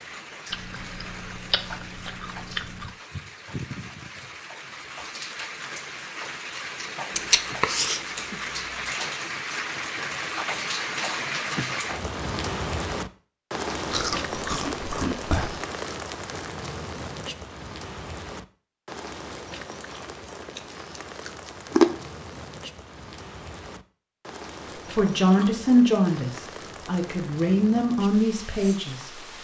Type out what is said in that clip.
For jaundice and jaundice, I could rain them on these pages,